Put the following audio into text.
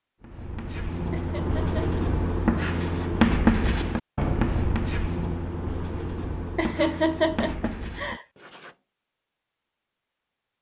(no speech)